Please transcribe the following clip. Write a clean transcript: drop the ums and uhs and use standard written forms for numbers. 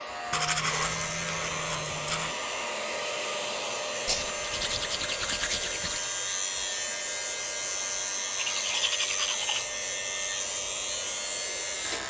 (no speech)